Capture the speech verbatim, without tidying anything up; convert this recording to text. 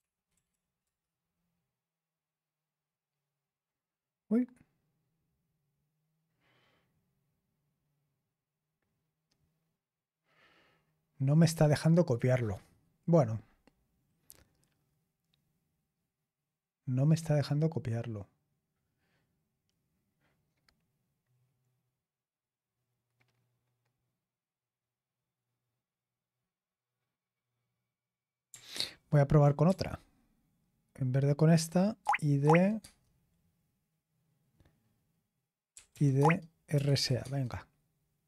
Oui. No me está dejando copiarlo. Bueno. No me está dejando copiarlo. Voy a probar con otra. En vez de con esta, I D... I D R S A. Venga.